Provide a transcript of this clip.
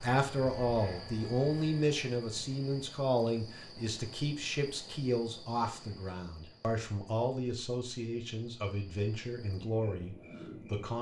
After all, the only mission of a seaman's calling is to keep ships' keels off the ground. Apart from all the associations of adventure and glory, the